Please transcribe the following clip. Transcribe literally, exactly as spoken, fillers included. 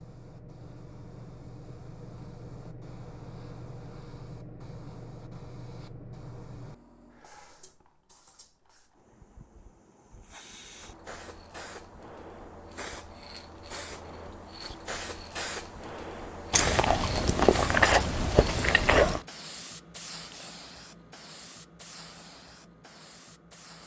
(no speech)